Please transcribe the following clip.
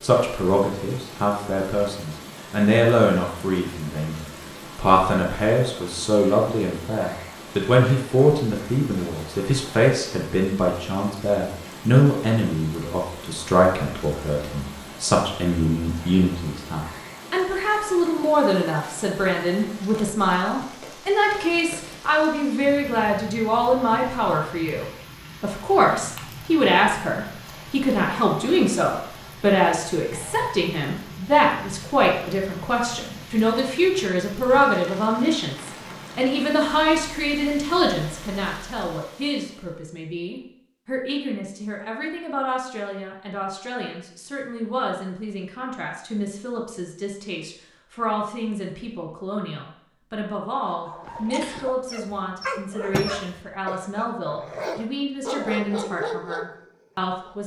Such prerogatives have fair persons, and they alone are free from danger. Parthenopaeus was so lovely and fair, that when he fought in the Theban wars, if his face had been by chance bare, no enemy would offer to strike at or hurt him. Such immunities have. And perhaps a little more than enough, said Brandon, with a smile. In that case, I will be very glad to do all in my power for you. Of course, he would ask her. He could not help doing so. But as to accepting him, that is quite a different question. To know the future is a prerogative of omniscience, and even the highest created intelligence cannot tell what his purpose may be. Her eagerness to hear everything about Australia and Australians certainly was in pleasing contrast to Miss Phillips's distaste for all things and people colonial. But above all, Miss Phillips's want of consideration for Alice Melville weaned Mr. Brandon's heart from her. Alf was